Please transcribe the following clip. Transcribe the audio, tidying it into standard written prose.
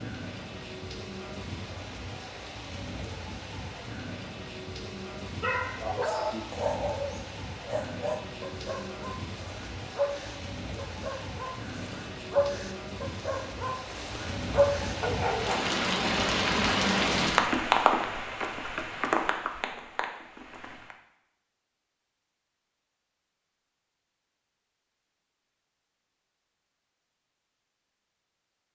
(no speech)